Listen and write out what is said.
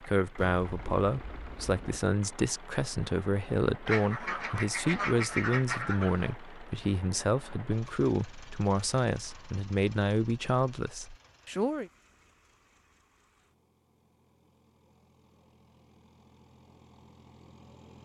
curved brow of Apollo was like the sun's disk crescent over a hill at dawn, and his feet were as the wings of the morning, but he himself had been cruel to Marsyas and had made Niobe childless. Sure.